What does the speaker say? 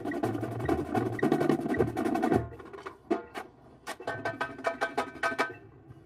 (no speech)